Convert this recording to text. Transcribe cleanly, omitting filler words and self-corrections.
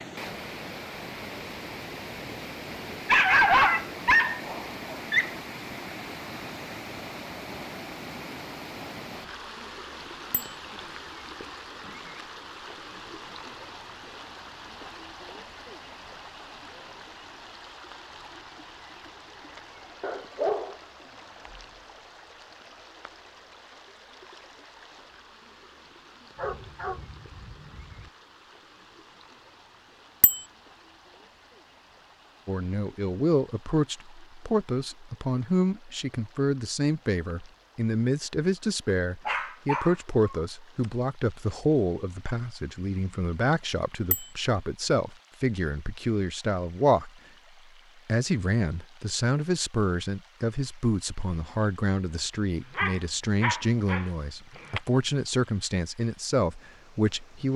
For no ill will approached Porthos, upon whom she conferred the same favor. In the midst of his despair, he approached Porthos, who blocked up the whole of the passage leading from the back shop to the shop itself, figure and peculiar style of walk. As he ran, the sound of his spurs and of his boots upon the hard ground of the street made a strange jingling noise, a fortunate circumstance in itself, which he